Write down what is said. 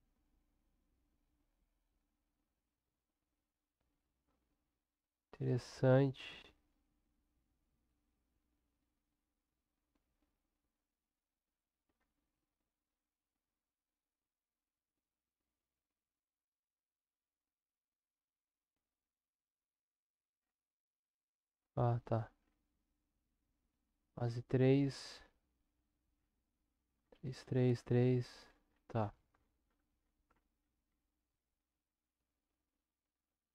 Interessante. Ah, tá. Fase 3. 3, 3, 3. Tá.